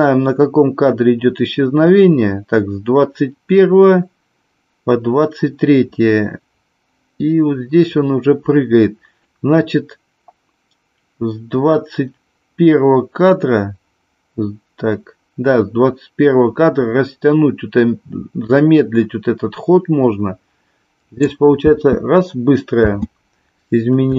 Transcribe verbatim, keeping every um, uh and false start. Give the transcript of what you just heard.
Знаем, на каком кадре идет исчезновение. Так, с двадцать первого по двадцать третье. И вот здесь он уже прыгает. Значит, с двадцать первого кадра, так, да, с двадцать первого кадра растянуть, вот, замедлить вот этот ход можно. Здесь получается раз быстрое изменение.